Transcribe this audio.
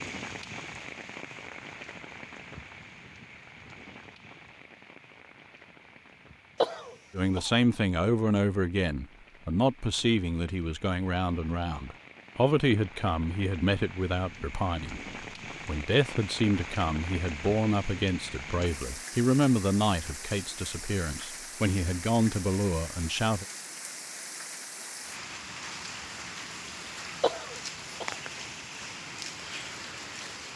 Doing the same thing over and over again, and not perceiving that he was going round and round. Poverty had come, he had met it without repining. When death had seemed to come, he had borne up against it bravely. He remembered the night of Kate's disappearance, when he had gone to Ballure and shouted.